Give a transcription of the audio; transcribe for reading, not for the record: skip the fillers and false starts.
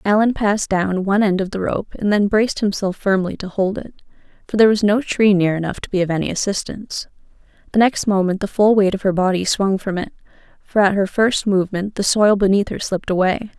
Alan passed down one end of the rope and then braced himself firmly to hold it, for there was no tree near enough to be of any assistance. The next moment the full weight of her body swung from it, for at her first movement the soil beneath her slipped away,